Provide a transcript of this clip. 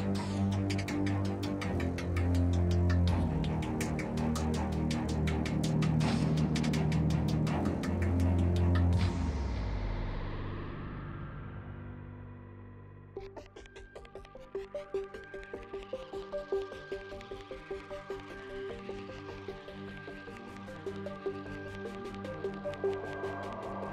(no speech)